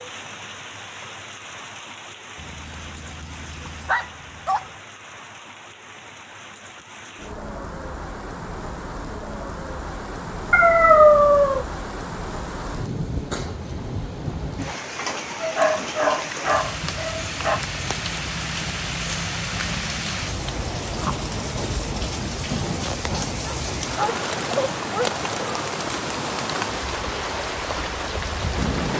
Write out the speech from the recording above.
(no speech)